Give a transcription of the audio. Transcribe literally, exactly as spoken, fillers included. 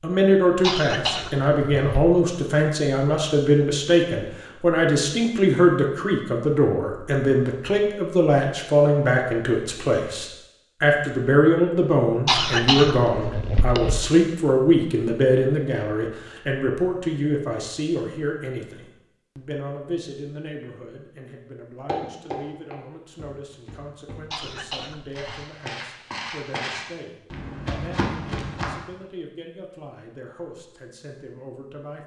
A minute or two passed, and I began almost to fancy I must have been mistaken, when I distinctly heard the creak of the door, and then the click of the latch falling back into its place. After the burial of the bones, and you are gone, I will sleep for a week in the bed in the gallery, and report to you if I see or hear anything. I've been on a visit in the neighborhood, and had been obliged to leave at a moment's notice in consequence of a sudden death in the house where they had stayed. And that, in the possibility of getting a fly, their hosts had sent them over to my